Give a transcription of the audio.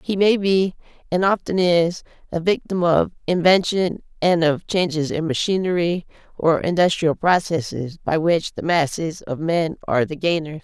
He may be, and often is, a victim of invention and of changes in machinery or industrial processes by which the masses of men are the gainers.